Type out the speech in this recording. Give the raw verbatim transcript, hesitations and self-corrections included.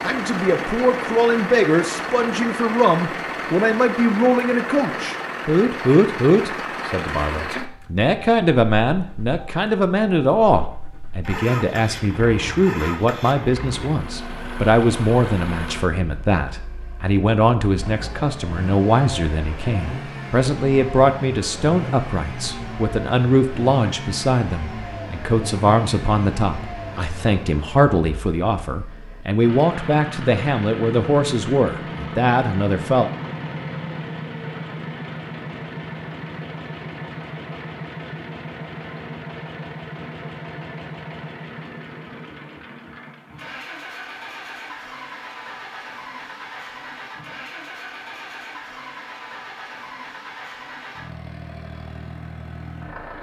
I'm to be a poor crawling beggar sponging for rum when I might be rolling in a coach. Hoot, hoot, hoot, said the barber. Not kind of a man, not kind of a man at all, and began to ask me very shrewdly what my business was. But I was more than a match for him at that, and he went on to his next customer no wiser than he came. Presently it brought me to stone uprights, with an unroofed lodge beside them, and coats of arms upon the top. I thanked him heartily for the offer, and we walked back to the hamlet where the horses were. At that, another fellow.